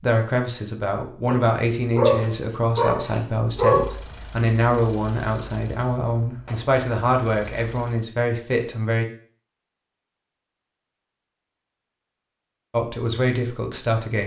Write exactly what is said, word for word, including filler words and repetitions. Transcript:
There are crevices about one about eighteen inches across outside Belle's tent, and a narrow one outside our own. In spite of the hard work, everyone is very fit and very It was very difficult to start again.